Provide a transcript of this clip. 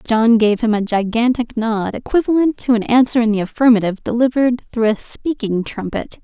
John gave him a gigantic nod, equivalent to an answer in the affirmative delivered through a speaking trumpet.